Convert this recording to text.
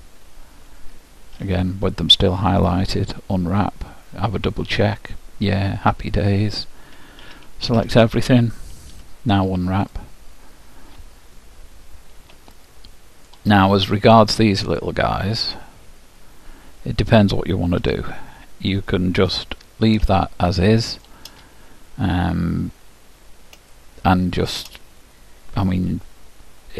Again, with them still highlighted, unwrap, have a double check, yeah, happy days. Select everything, now unwrap. Now as regards these little guys, it depends what you want to do. You can just leave that as is, and just, I mean,